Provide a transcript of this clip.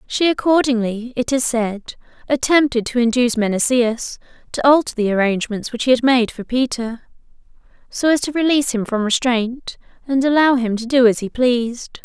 She accordingly, it is said, attempted to induce Menecius to alter the arrangements which he had made for Peter, so as to release him from restraint and allow him to do as he pleased.